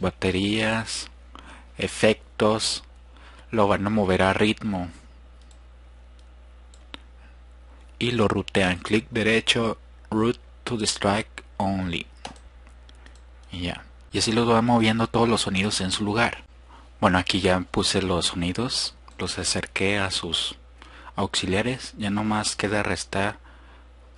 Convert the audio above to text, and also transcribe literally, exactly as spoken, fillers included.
baterías, efectos, lo van a mover a ritmo y lo rutean. Clic derecho, route to the strike only, y ya, y así los va moviendo todos los sonidos en su lugar. Bueno, aquí ya puse los sonidos, los acerqué a sus auxiliares, ya nomás queda restar